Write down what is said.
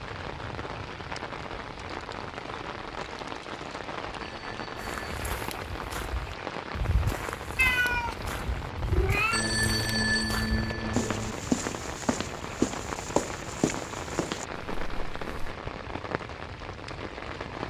(no speech)